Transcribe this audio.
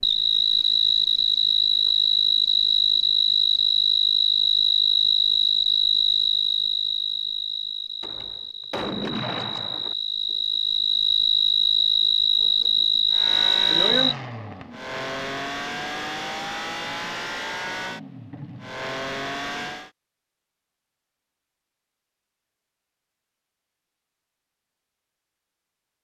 Familiar?